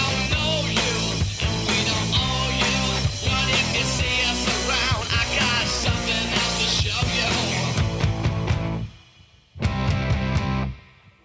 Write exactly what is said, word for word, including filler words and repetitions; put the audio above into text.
(no speech)